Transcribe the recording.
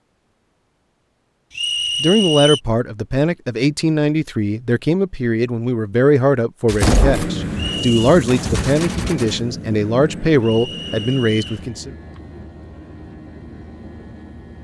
During the latter part of the Panic of 1893, there came a period when we were very hard up for ready cash, due largely to the panicky conditions, and a large payroll had been raised with considerable